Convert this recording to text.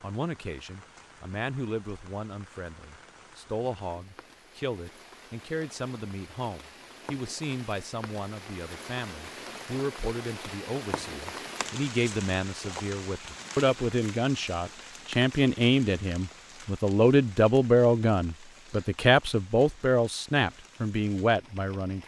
On one occasion, a man who lived with one unfriendly stole a hog, killed it, and carried some of the meat home. He was seen by someone of the other family, who reported him to the overseer, and he gave the man a severe whipping. Put up within gunshot, Champion aimed at him with a loaded double-barrel gun, but the caps of both barrels snapped from being wet by running